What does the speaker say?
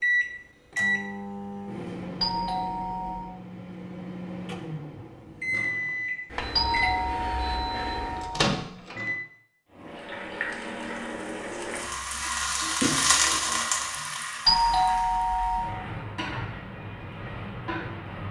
(no speech)